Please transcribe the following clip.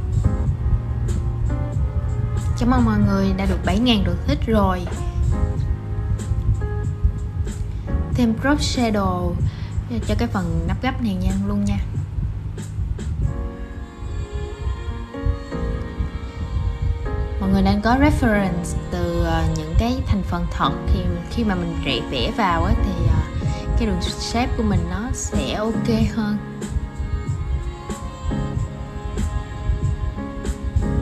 Cảm ơn mọi người đã được 7.000 lượt thích rồi. Thêm drop shadow cho cái phần nắp gấp này nha luôn nha. Mọi người nên có reference từ những cái thành phần thật, thì khi mà mình vẽ vào á, thì cái đường shape của mình nó sẽ ok hơn.